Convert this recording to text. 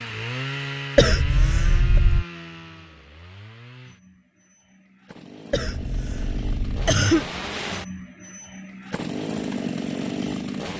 (no speech)